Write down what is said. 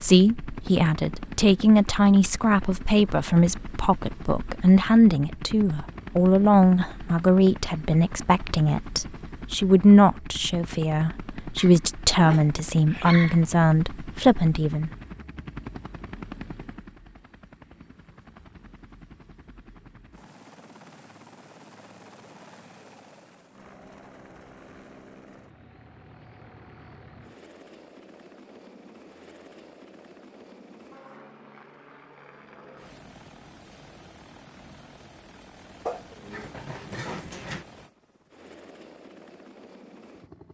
See," he added, taking a tiny scrap of paper from his pocket-book and handing it to her. All along, Marguerite had been expecting it. She would not show fear. She was determined to seem unconcerned, flippant even.